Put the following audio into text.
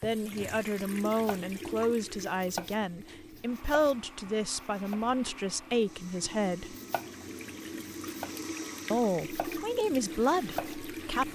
Then he uttered a moan and closed his eyes again, impelled to this by the monstrous ache in his head. "Oh, my name is Blood, Captain